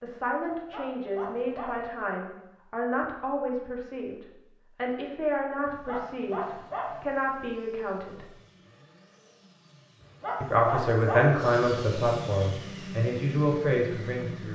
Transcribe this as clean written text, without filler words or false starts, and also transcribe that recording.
The silent changes made by time are not always perceived, and if they are not perceived, cannot be recounted. The officer would then climb up to the platform, and his usual phrase would ring through